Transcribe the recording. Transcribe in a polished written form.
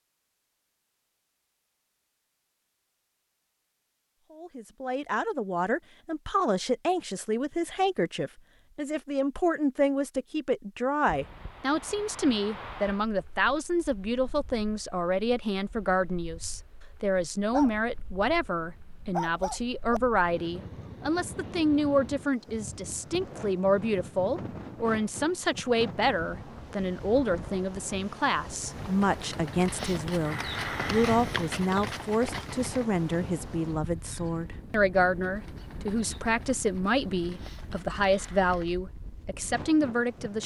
Pull his blade out of the water and polish it anxiously with his handkerchief, as if the important thing was to keep it dry. Now it seems to me that among the thousands of beautiful things already at hand for garden use, there is no merit whatever in novelty or variety, unless the thing new or different is distinctly more beautiful, or in some such way better than an older thing of the same class. Much against his will, Rudolph was now forced to surrender his beloved sword. A gardener, to whose practice it might be of the highest value, accepting the verdict of the